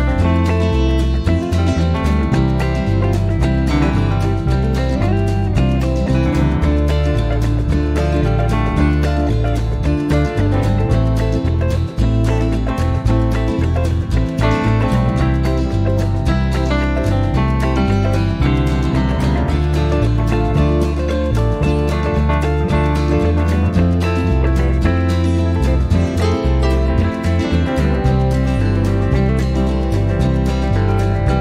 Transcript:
(no speech)